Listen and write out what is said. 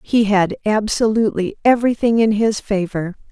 He had absolutely everything in his favor.